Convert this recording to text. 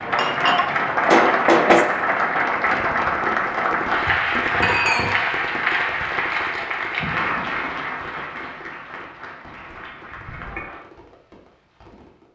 (no speech)